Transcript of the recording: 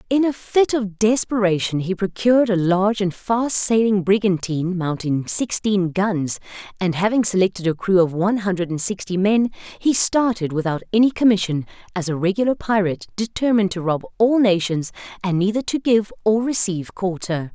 In a fit of desperation, he procured a large and fast-sailing brigantine mounting 16 guns, and having selected a crew of 160 men, he started without any commission as a regular pirate determined to rob all nations and neither to give or receive quarter.